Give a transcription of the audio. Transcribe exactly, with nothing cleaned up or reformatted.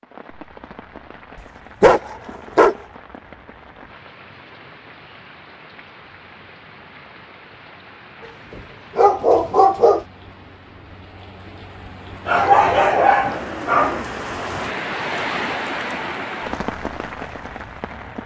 (no speech)